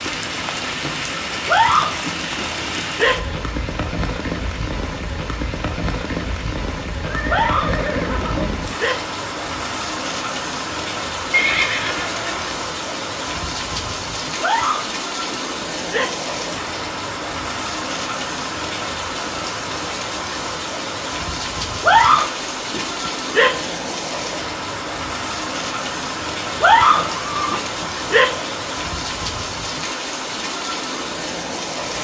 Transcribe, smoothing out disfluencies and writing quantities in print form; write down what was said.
(no speech)